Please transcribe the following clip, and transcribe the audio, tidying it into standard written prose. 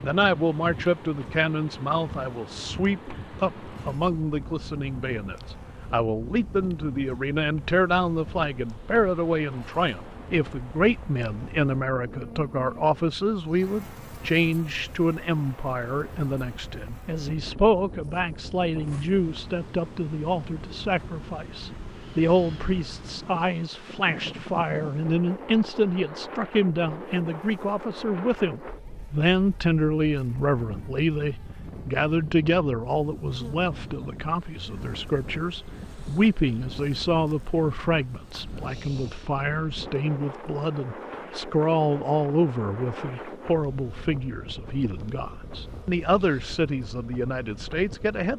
Then I will march up to the cannon's mouth. I will sweep up among the glistening bayonets. I will leap into the arena and tear down the flag and bear it away in triumph. If the great men in America took our offices, we would change to an empire in the next 10. As he spoke, a backsliding Jew stepped up to the altar to sacrifice. The old priest's eyes flashed fire, and in an instant he had struck him down, and the Greek officer with him. Then, tenderly and reverently, they gathered together all that was left of the copies of their scriptures, weeping as they saw the poor fragments, blackened with fire, stained with blood, and scrawled all over with the horrible figures of heathen gods. The other cities of the United States get ahead